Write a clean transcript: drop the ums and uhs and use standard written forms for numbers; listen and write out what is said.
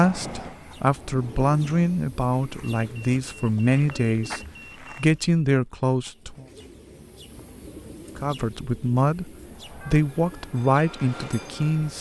After blundering about like this for many days, getting their clothes covered with mud, they walked right into the king's